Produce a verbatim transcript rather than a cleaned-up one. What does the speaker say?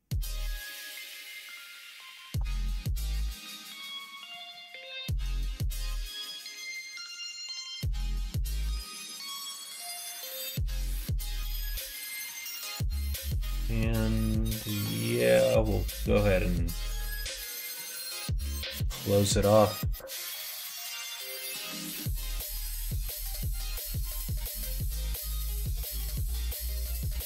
And yeah, we'll go ahead and close it off.